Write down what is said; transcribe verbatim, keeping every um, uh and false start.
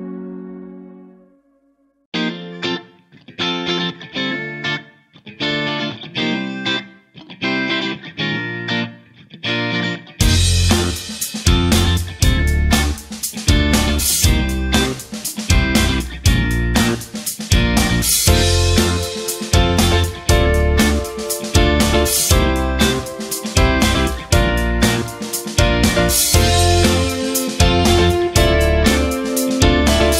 (no speech)